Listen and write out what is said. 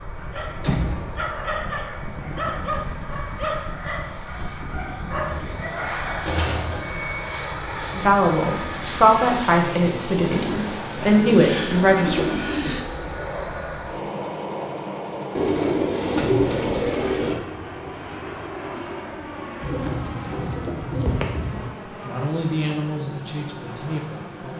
Fallible saw that type in its fluidity, then knew it and registered it. Not only the animals of the chase were table,